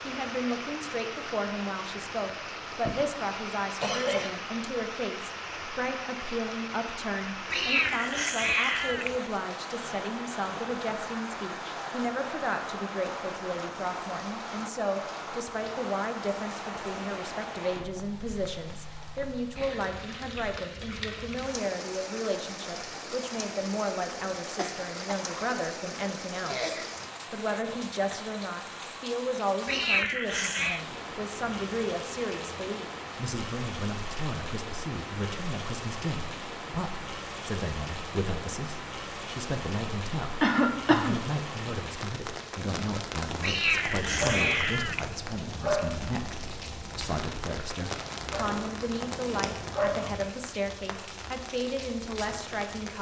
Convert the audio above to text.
He had been looking straight before him while she spoke, but this brought his eyes to hers again, into her face, bright, appealing, upturned, and he found himself absolutely obliged to steady himself with a jesting speech. He never forgot to be grateful to Lady Throckmorton, and so, despite the wide difference between their respective ages and positions, their mutual liking had ripened into a familiarity of relationship which made them more like elder sister and younger brother than anything else. But whether he jested or not, Theo was always inclined to listen to him, with some degree of serious belief. Mrs. Grange went up to town on Christmas Eve and returned on Christmas Day. But, said Diana, with emphasis, she spent the night in town, and at night the murder was committed. You don't know it, but it's quite strongly justified this woman who was going to neck. Sergeant Barrister. Conman, beneath the light, at the head of the staircase, had faded into less striking color.